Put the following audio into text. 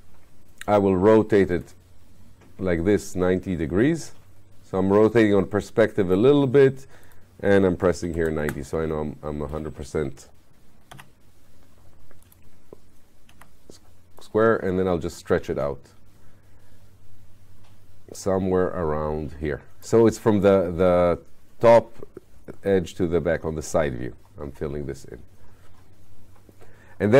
I will rotate it like this 90 degrees. So I'm rotating on perspective a little bit, and I'm pressing here 90, so I know I'm 100% square, and then I'll just stretch it out somewhere around here. So it's from the top edge to the back on the side view. I'm filling this in. And then